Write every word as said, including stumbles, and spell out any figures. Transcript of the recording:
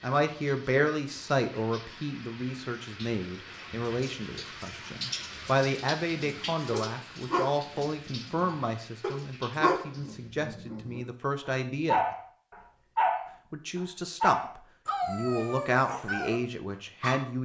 I might here barely cite or repeat the researches made in relation to this question, by the Abbé de Condillac, which all fully confirmed my system, and perhaps even suggested to me the first idea. Would choose to stop, and you will look out for the age at which, had you